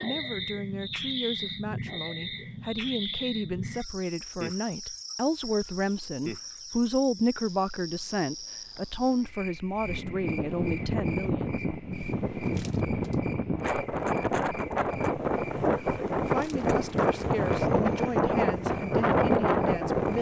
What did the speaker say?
Never during their 2 years of matrimony had he and Katy been separated for a night. Ellsworth Remsen, whose old Knickerbocker descent atoned for his modest rating at only 10 millions, finding customers scarce, he joined hands and did an Indian dance with